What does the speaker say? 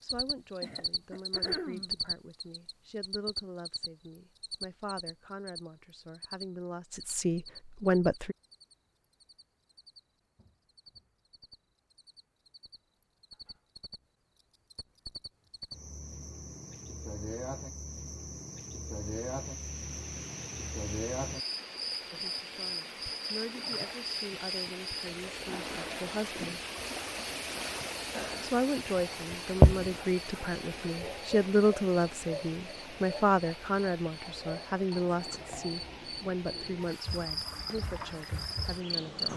So I went joyfully, though my mother grieved to part with me. She had little to love save me. My father, Conrad Montresor, having been lost at sea when but 3. Nor did he ever see other than his courteous and respectful husband. So I went joyfully, though my mother grieved to part with me. She had little to love save me. My father, Conrad Montresor, having been lost at sea when but 3 months wed, with 4 children, having none of her own.